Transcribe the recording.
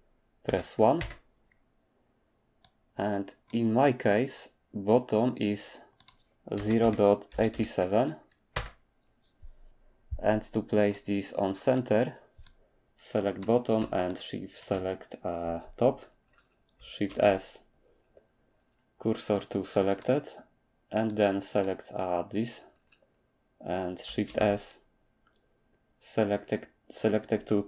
press 1. And in my case, bottom is 0.87. And to place this on center, select bottom and shift select top, shift S, cursor to selected, and then select this and shift S, selected to